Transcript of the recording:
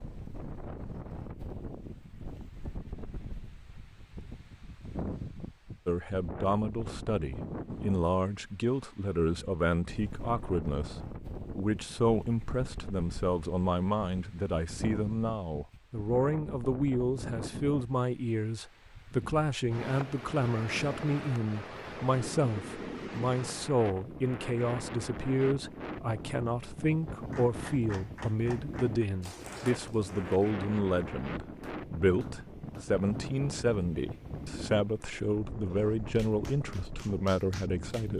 Hebdomadal study in large gilt letters of antique awkwardness, which so impressed themselves on my mind that I see them now. The roaring of the wheels has filled my ears. The clashing and the clamor shut me in. Myself, my soul in chaos disappears. I cannot think or feel amid the din. This was the Golden Legend. Built 1770. Sabbath showed the very general interest the matter had excited.